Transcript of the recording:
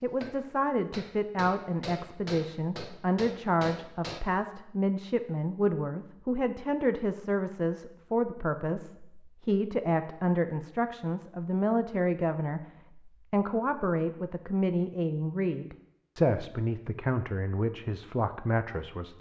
It was decided to fit out an expedition under charge of Past Midshipman Woodworth, who had tendered his services for the purpose, he to act under instructions of the military governor and cooperate with the committee aiding Reed. Recess beneath the counter in which his flock mattress was